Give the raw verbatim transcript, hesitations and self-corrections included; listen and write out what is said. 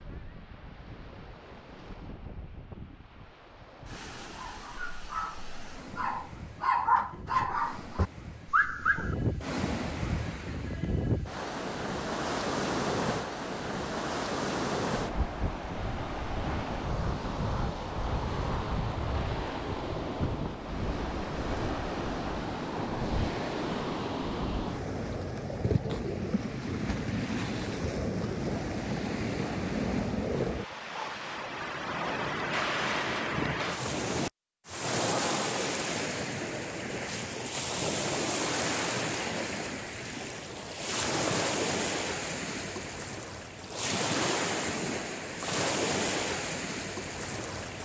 (no speech)